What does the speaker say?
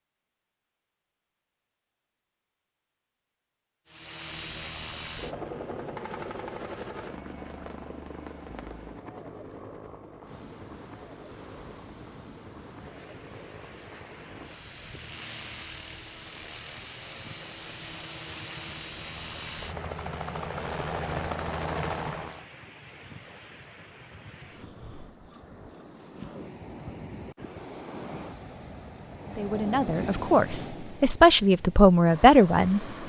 They would another, of course, especially if the poem were a better one.